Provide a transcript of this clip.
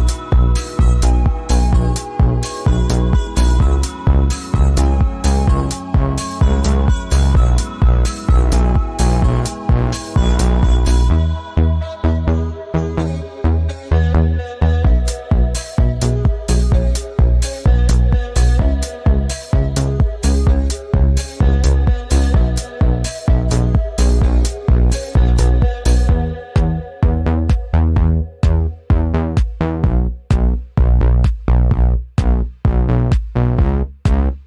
(no speech)